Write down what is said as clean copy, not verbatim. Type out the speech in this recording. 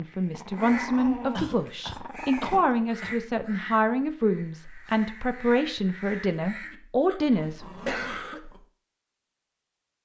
from Mr. Runciman of the Bush, inquiring as to a certain hiring of rooms and preparation for a dinner or dinners